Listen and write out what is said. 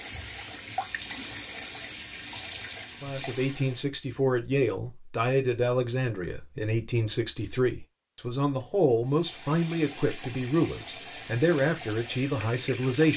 Class of 1864 at Yale died at Alexandria in 1863. It was on the whole most finely equipped to be rulers, and thereafter achieve a high civilization.